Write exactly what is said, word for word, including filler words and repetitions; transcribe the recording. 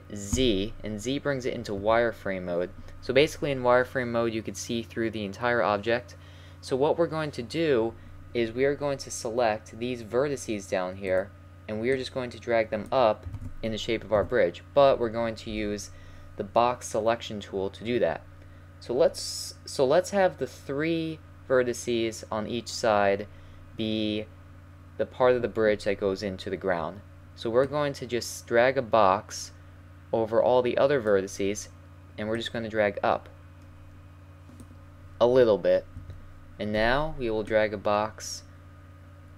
Z, and Z brings it into wireframe mode. So basically in wireframe mode you can see through the entire object. So what we're going to do is we are going to select these vertices down here, and we are just going to drag them up in the shape of our bridge, but we're going to use the box selection tool to do that. So let's so let's have the three vertices on each side be the part of the bridge that goes into the ground. So we're going to just drag a box over all the other vertices, and we're just going to drag up a little bit. And now we will drag a box